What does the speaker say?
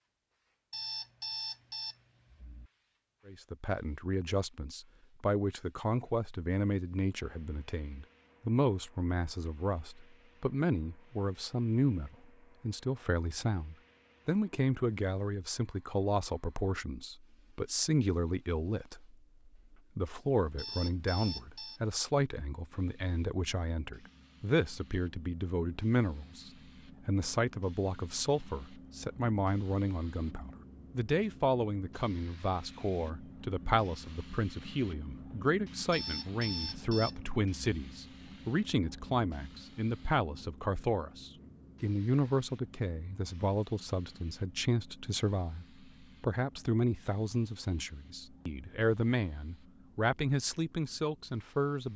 Trace the patent readjustments by which the conquest of animated nature had been attained. The most were masses of rust, but many were of some new metal, and still fairly sound. Then we came to a gallery of simply colossal proportions, but singularly ill lit, the floor of it running downward at a slight angle from the end at which I entered. This appeared to be devoted to minerals, and the sight of a block of sulphur set my mind running on gunpowder. The day following the coming of Vascour to the palace of the Prince of Helium, great excitement reigned throughout the Twin Cities, reaching its climax in the palace of Carthoris. In the universal decay this volatile substance had chanced to survive, perhaps through many thousands of centuries, ere the man, wrapping his sleeping silks and furs